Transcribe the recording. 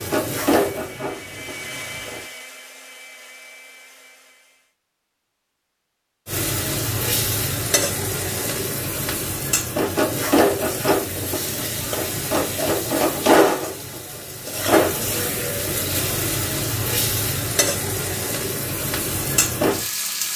(no speech)